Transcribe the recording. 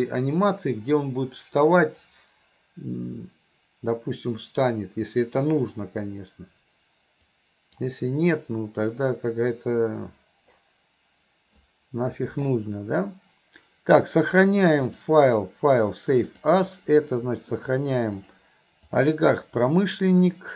анимации, где он будет вставать, допустим, встанет, если это нужно, конечно. Если нет, ну тогда, как говорится, нафиг нужно, да? Так, сохраняем файл save as. Это значит сохраняем олигарх-промышленник.